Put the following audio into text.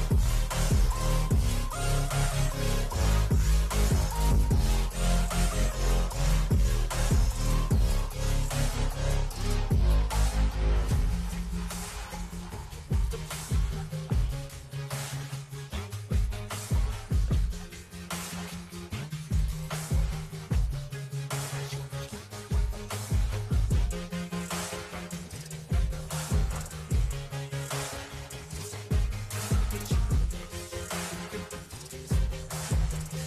(no speech)